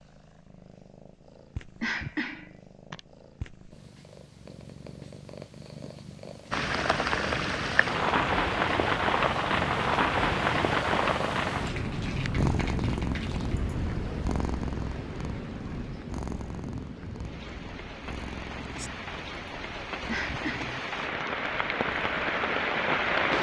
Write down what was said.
(no speech)